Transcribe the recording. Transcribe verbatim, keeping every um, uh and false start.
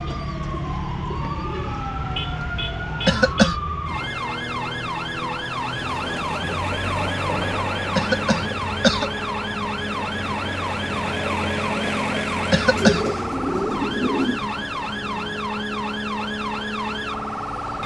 (no speech)